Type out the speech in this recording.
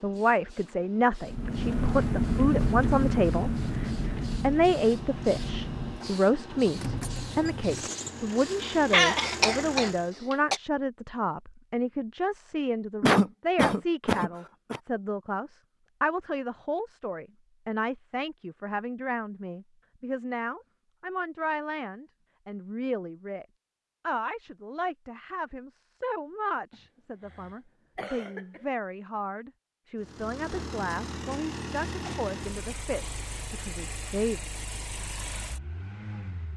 The wife could say nothing, but she put the food at once on the table, and they ate the fish, the roast meat, and the cake. The wooden shutters over the windows were not shut at the top, and he could just see into the room. "They are sea cattle," said Little Klaus. "I will tell you the whole story, and I thank you for having drowned me, because now I'm on dry land and really rich." "Oh, I should like to have him so much," said the farmer, thinking very hard. She was filling up his glass while he stuck his fork into the fish, which was his favorite.